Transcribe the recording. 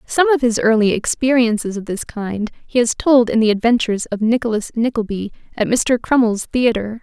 Some of his early experiences of this kind he has told in The Adventures of Nicholas Nickleby at Mr. Crummell's Theatre.